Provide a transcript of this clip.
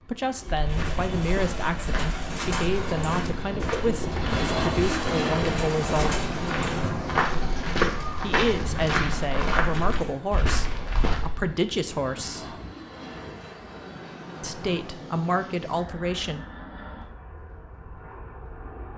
But just then, by the merest accident, she gave the knot a kind of twist which produced a wonderful result. He is, as you say, a remarkable horse. A prodigious horse. State, a marked alteration.